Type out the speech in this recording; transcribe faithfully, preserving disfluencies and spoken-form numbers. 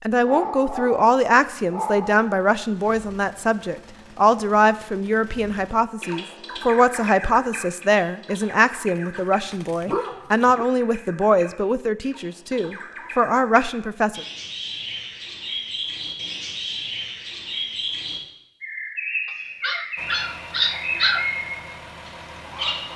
And I won't go through all the axioms laid down by Russian boys on that subject, all derived from European hypotheses, for what's a hypothesis there is an axiom with the Russian boy, and not only with the boys, but with their teachers too, for our Russian professor.